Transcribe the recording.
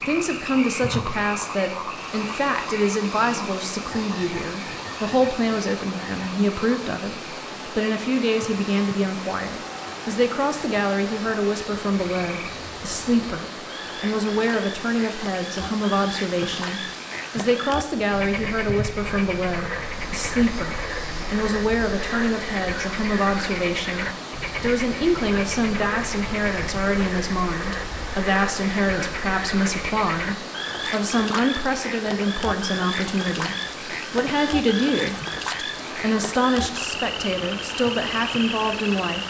Things have come to such a pass that, in fact, it is advisable to seclude you here. The whole plan was open to him, and he approved of it. But in a few days he began to be unquiet. As they crossed the gallery he heard a whisper from below, "The sleeper," and was aware of a turning of heads, a hum of observation. As they crossed the gallery he heard a whisper from below, "The sleeper," and was aware of a turning of heads, a hum of observation. There was an inkling of some vast inheritance already in his mind, a vast inheritance perhaps misapplied, of some unprecedented importance and opportunity. "What have you to do?" An astonished spectator, still but half involved in life,